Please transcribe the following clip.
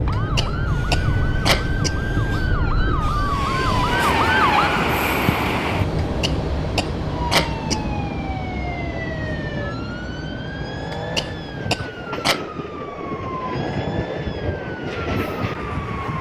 (no speech)